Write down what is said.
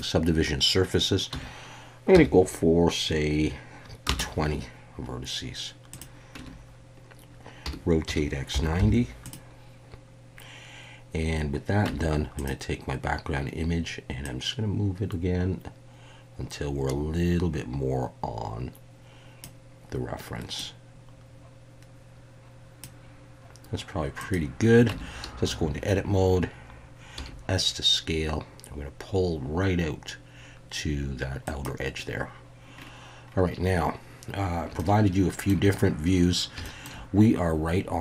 subdivision surfaces. I'm going to go for, say, 20 vertices. Rotate X90. And with that done, I'm going to take my background image and I'm just going to move it again until we're a little bit more on the reference. That's probably pretty good. Let's go into edit mode, S to scale. I'm going to pull right out to that outer edge there. All right, now, provided you a few different views. We are right on